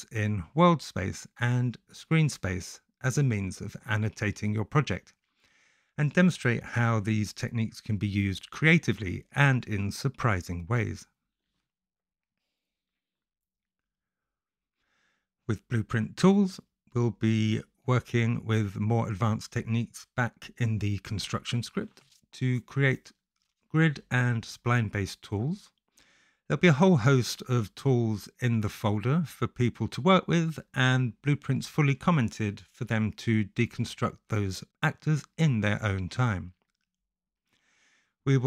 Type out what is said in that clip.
in world space and screen space as a means of annotating your project, and demonstrate how these techniques can be used creatively and in surprising ways. With Blueprint Tools, we'll be working with more advanced techniques back in the construction script to create grid and spline-based tools. There'll be a whole host of tools in the folder for people to work with, and blueprints fully commented for them to deconstruct those actors in their own time.